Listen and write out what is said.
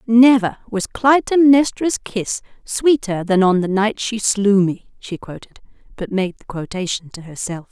"Never was Clytemnestra's kiss sweeter than on the night she slew me," she quoted, but made the quotation to herself.